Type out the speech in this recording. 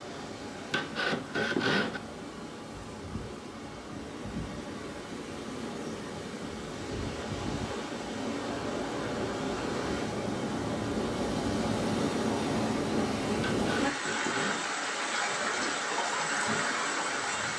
(no speech)